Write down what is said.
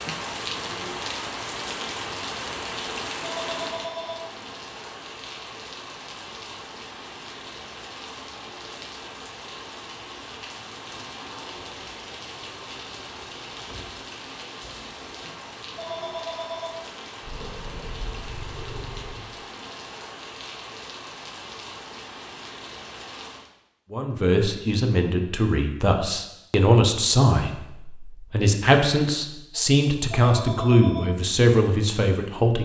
One verse is amended to read thus: an honest sigh, and his absence seemed to cast a gloom over several of his favourite halting